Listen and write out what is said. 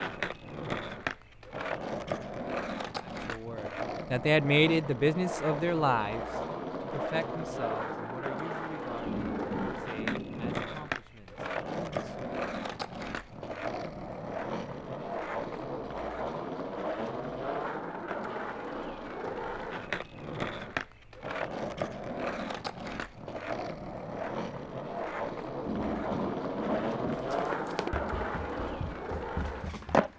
That they had made it the business of their lives to perfect themselves in what are usually regarded as accomplishments.